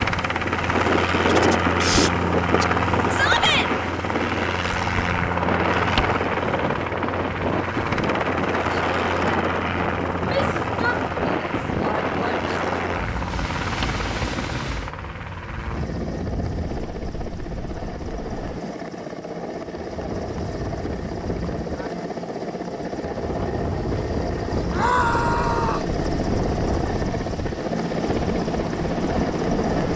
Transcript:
(no speech)